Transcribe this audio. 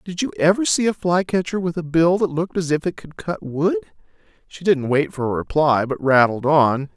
Did you ever see a flycatcher with a bill that looked as if it could cut wood?" She didn't wait for a reply, but rattled on.